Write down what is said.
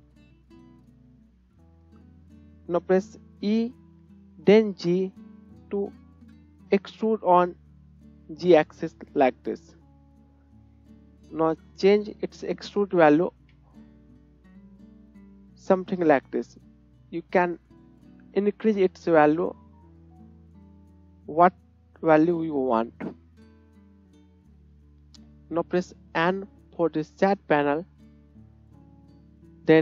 Now press E, then G to extrude on G axis like this. Now change its extrude value something like this. You can increase its value what value you want. Now press N for this chat panel.